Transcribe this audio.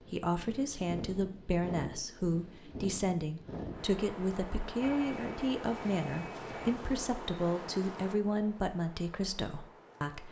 He offered his hand to the Baroness, who, descending, took it with a peculiarity of manner imperceptible to everyone but Monte Cristo.